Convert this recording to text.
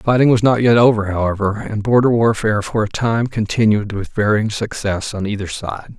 Fighting was not yet over, however, and border warfare for a time continued with varying success on either side.